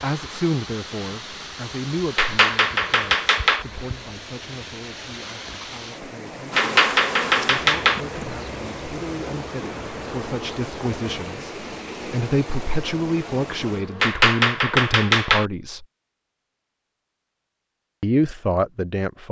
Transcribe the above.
As assumed, therefore, as a new opinion was advanced, supported by such an authority as the Caliph Constantine, they felt Pertinax to be totally unfitted for such disquisitions, and they perpetually fluctuated between the contending parties. The youth thought the damp